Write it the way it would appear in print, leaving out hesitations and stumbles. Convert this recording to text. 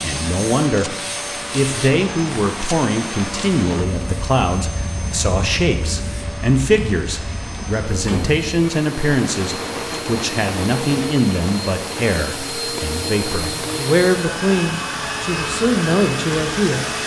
And no wonder. If they who were pouring continually at the clouds saw shapes and figures, representations and appearances which had nothing in them but air and vapor. Beware of the flame. She will soon know that you are here.